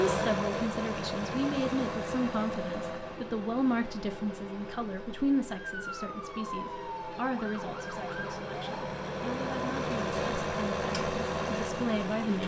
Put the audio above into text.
several considerations, we may admit with some confidence that the well-marked differences in color between the sexes of certain species are the results of sexual selection, though they have not been discussed in the evidence. The display by the male